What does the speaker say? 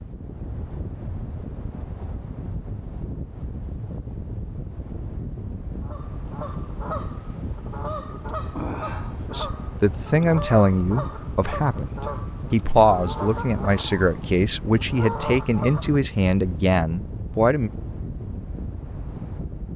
The thing I'm telling you of happened. He paused, looking at my cigarette case, which he had taken into his hand again. Quite a